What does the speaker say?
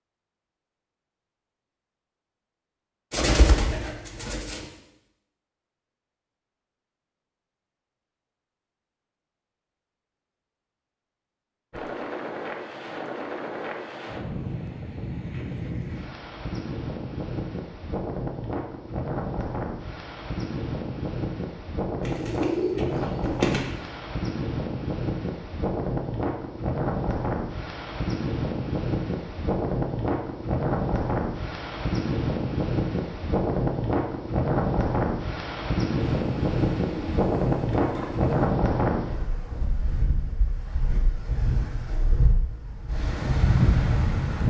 (no speech)